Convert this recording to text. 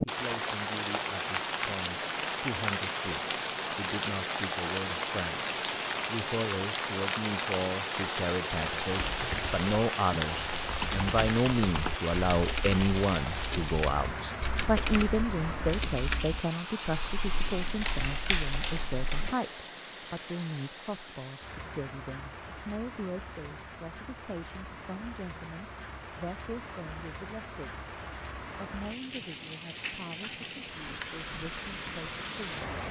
Inflation duty at this point, 200 feet. We did not speak a word of French. We followed toward Nepal to carry packages, but no others, and by no means to allow anyone to go out. But even when so placed, they cannot be trusted to support themselves beyond a certain height, but will need crossbars to steady them. It may be a source of gratification to some gentlemen that their friend is elected, but no individual has power to pursue their existing state of things